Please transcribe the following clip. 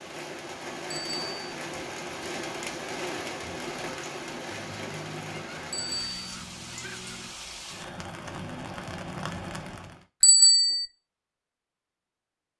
(no speech)